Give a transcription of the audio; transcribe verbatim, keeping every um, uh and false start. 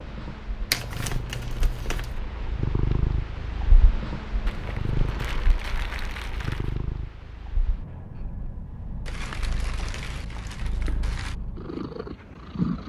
(no speech)